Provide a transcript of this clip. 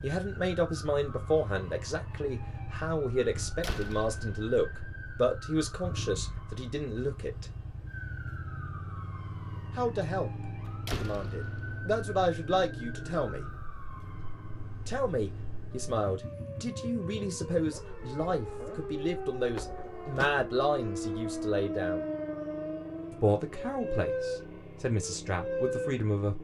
He hadn't made up his mind beforehand exactly how he had expected Marsden to look, but he was conscious that he didn't look it. "How to help?" he demanded. "That's what I should like you to tell me." "Tell me," he smiled. "Did you really suppose life could be lived on those mad lines you used to lay down?" "For the Carroll place," said Mrs. Strap, with the freedom of a